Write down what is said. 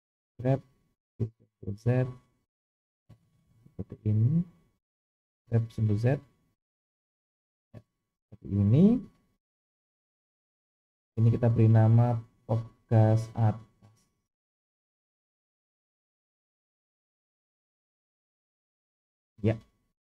grab simbol Z seperti ini, grab simbol Z seperti ini. Ini kita beri nama podcast atas. Ya,